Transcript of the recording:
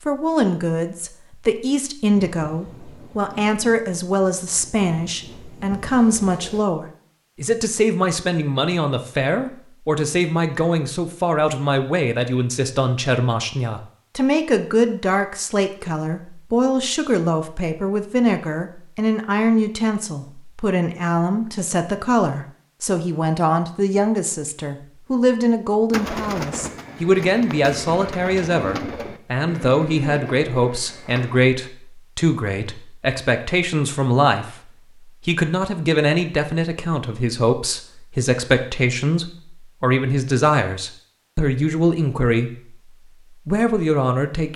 For woolen goods, the East Indigo will answer as well as the Spanish and comes much lower. Is it to save my spending money on the fair, or to save my going so far out of my way that you insist on Chermashnya? To make a good dark slate color, boil sugar loaf paper with vinegar in an iron utensil. Put in alum to set the color. So he went on to the youngest sister, who lived in a golden palace. He would again be as solitary as ever, and though he had great hopes and too great, expectations from life, he could not have given any definite account of his hopes, his expectations, or even his desires. Her usual inquiry, "Where will your honor take